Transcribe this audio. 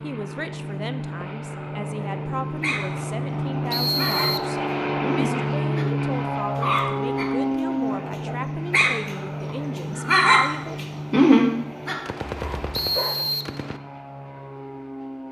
He was rich for them times, as he had property worth $17,000. Mr. Bailey told Father he could make a good deal more by trapping and trading with the Injuns. Valuable